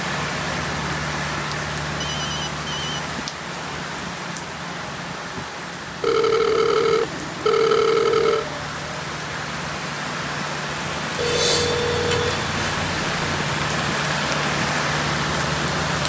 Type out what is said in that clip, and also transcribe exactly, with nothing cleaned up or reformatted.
(no speech)